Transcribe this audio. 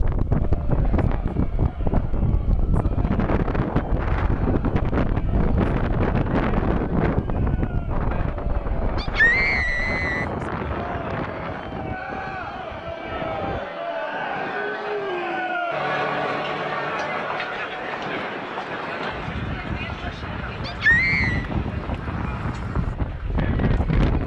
(no speech)